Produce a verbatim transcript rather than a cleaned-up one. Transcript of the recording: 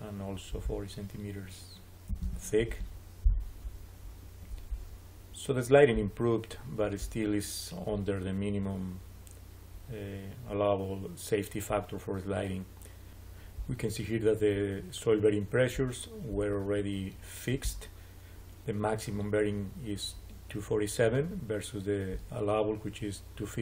and also forty centimeters thick. So the sliding improved, but it still is under the minimum uh, allowable safety factor for sliding. We can see here that the soil bearing pressures were already fixed. The maximum bearing is two forty-seven versus the allowable, which is two fifty.